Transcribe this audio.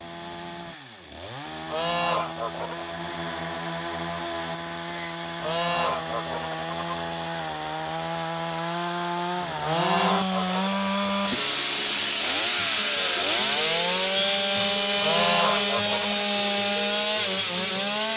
(no speech)